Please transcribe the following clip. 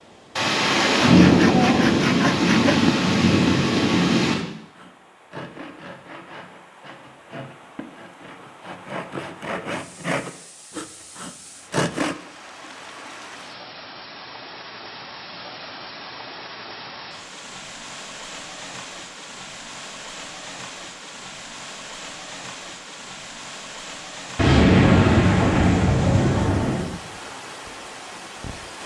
(no speech)